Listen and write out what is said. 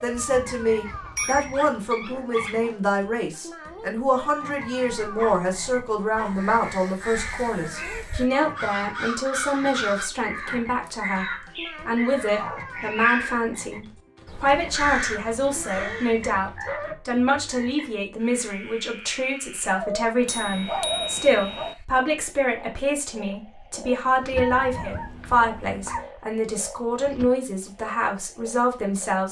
then said to me, "That one from whom is named thy race, and who 100 years and more has circled round the mount on the first cornice." He knelt there until some measure of strength came back to her, and with it, her mad fancy. Private charity has also, no doubt, done much to alleviate the misery which obtrudes itself at every turn. Still, public spirit appears to me to be hardly alive here. Fireplace and the discordant noises of the house resolve themselves